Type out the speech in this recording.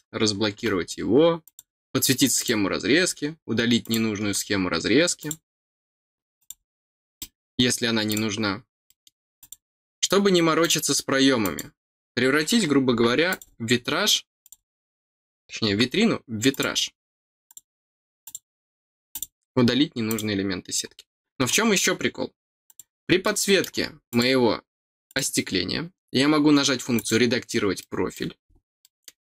разблокировать его, подсветить схему разрезки, удалить ненужную схему разрезки, если она не нужна. Чтобы не морочиться с проемами, превратить, грубо говоря, витраж, точнее витрину в витраж. Удалить ненужные элементы сетки. Но в чем еще прикол? При подсветке моего остекления я могу нажать функцию «Редактировать профиль».